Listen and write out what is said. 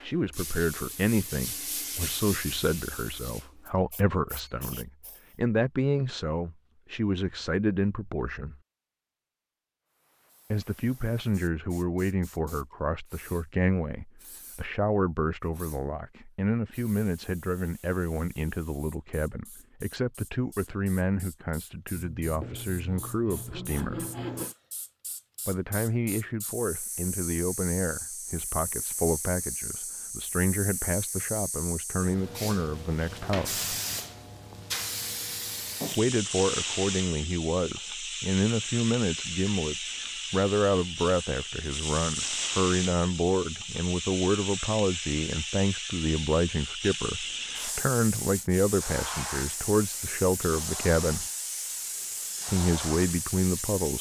She was prepared for anything, or so she said to herself, however astounding. And that being so, she was excited in proportion. As the few passengers who were waiting for her crossed the short gangway, a shower burst over the lock, and in a few minutes had driven everyone into the little cabin, except the 2 or 3 men who constituted the officers and crew of the steamer. By the time he issued forth into the open air, his pockets full of packages, the stranger had passed the shop and was turning the corner of the next house. Waited for accordingly he was, and in a few minutes Gimlet, rather out of breath after his run, hurried on board, and with a word of apology and thanks to the obliging skipper, turned, like the other passengers, towards the shelter of the cabin. Making his way between the puddles,